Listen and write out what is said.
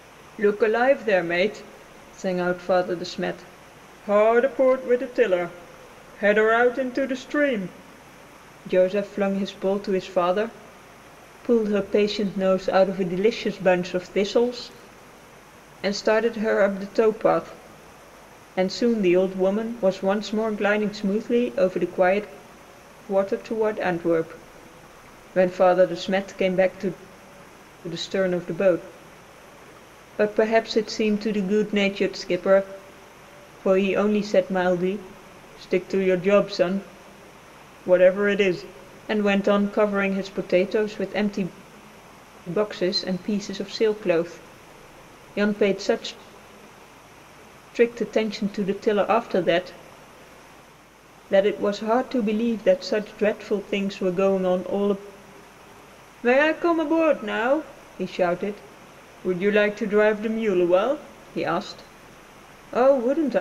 "Look alive there, mate," sang out Father De Smet. "Hard aport with the tiller! Head her out into the stream!" Joseph flung his pole to his father, pulled her patient nose out of a delicious bunch of thistles, and started her up the towpath. And soon the old woman was once more gliding smoothly over the quiet water toward Antwerp. When Father De Smet came back to the stern of the boat. But perhaps it seemed to the good-natured skipper, for he only said mildly, "Stick to your job, son, whatever it is," and went on covering his potatoes with empty boxes and pieces of sailcloth. Jan paid such strict attention to the tiller after that it was hard to believe that such dreadful things were going on all "May I come aboard now?" he shouted. "Would you like to drive the mule a while?" he asked. "Oh, wouldn't